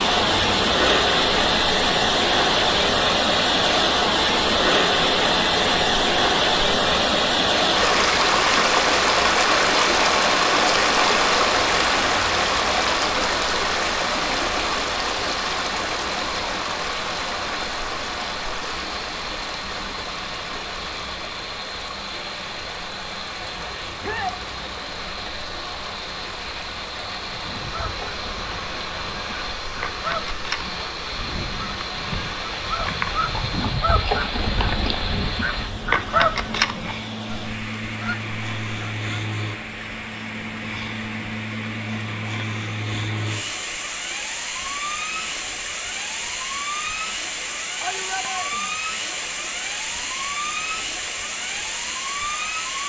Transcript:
Are you ready?